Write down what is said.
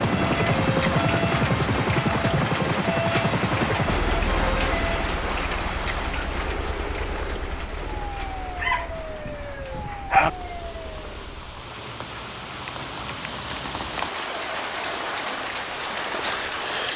(no speech)